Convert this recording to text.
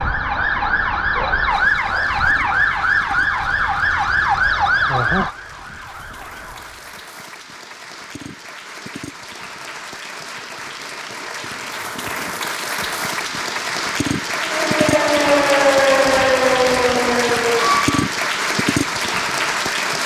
(no speech)